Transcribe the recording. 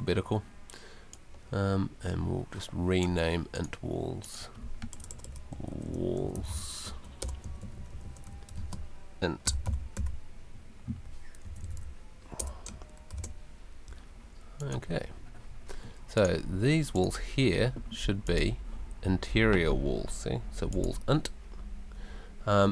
Bidical. And we'll just rename int walls int. Okay, so these walls here should be interior walls, see? So walls int,